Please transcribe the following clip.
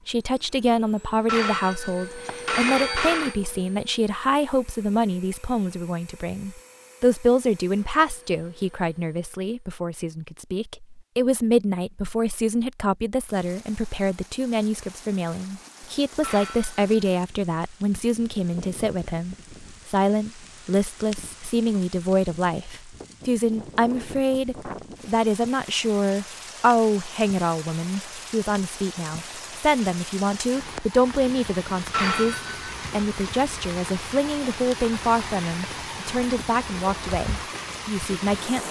She touched again on the poverty of the household, and let it plainly be seen that she had high hopes of the money these poems were going to bring. "Those bills are due and past due," he cried nervously, before Susan could speak. It was midnight before Susan had copied this letter and prepared the 2 manuscripts for mailing. Keith was like this every day after that, when Susan came in to sit with him. Silent, listless, seemingly devoid of life. "Susan, I'm afraid... that is, I'm not sure..." "Oh, hang it all, woman." He was on his feet now. "Send them if you want to, but don't blame me for the consequences." And with a gesture as if flinging the whole thing far from him, he turned his back and walked away. "You, Susan, I can't